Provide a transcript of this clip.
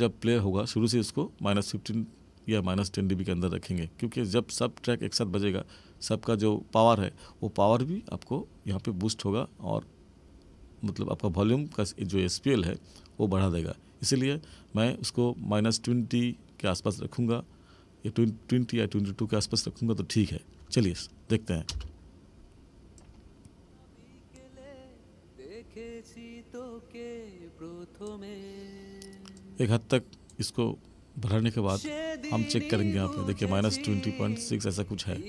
जब प्ले होगा शुरू से इसको -15 या -10 dB के अंदर रखेंगे, क्योंकि जब सब ट्रैक एक साथ बजेगा सबका जो पावर है वो पावर भी आपको यहाँ पे बूस्ट होगा और मतलब आपका वॉल्यूम का जो SPL है वो बढ़ा देगा। इसीलिए मैं उसको -20 के आसपास रखूँगा, या 20 या 22 के आसपास रखूँगा तो ठीक है। चलिए देखते हैं। एक हद तक इसको बढ़ाने के बाद हम चेक करेंगे। यहाँ पे देखिए -20.6 ऐसा कुछ है।